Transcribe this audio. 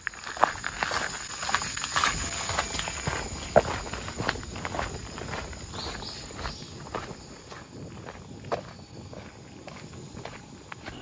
(no speech)